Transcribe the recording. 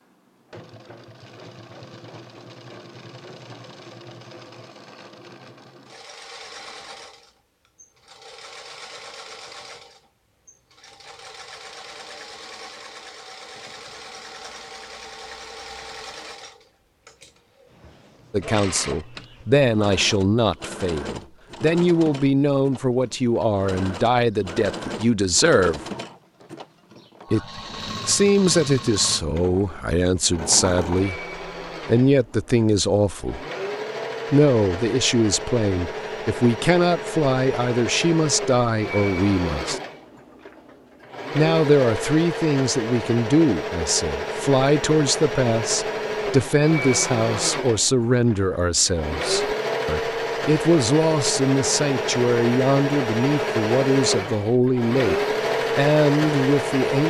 The council. Then I shall not fail. Then you will be known for what you are and die the death you deserve. It seems that it is so, I answered sadly. And yet the thing is awful. No, the issue is plain. If we cannot fly, either she must die or we must. Now there are 3 things that we can do, I said. Fly towards the pass, defend this house, or surrender ourselves. It was lost in the sanctuary yonder beneath the waters of the holy lake, and with the